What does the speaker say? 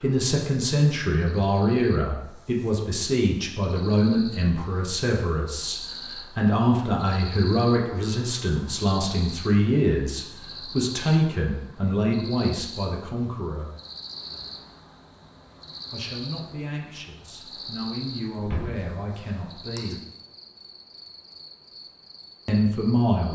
In the 2nd century of our era, it was besieged by the Roman Emperor Severus, and after a heroic resistance lasting 3 years, was taken and laid waste by the conqueror. I shall not be anxious, knowing you are where I cannot be. And for miles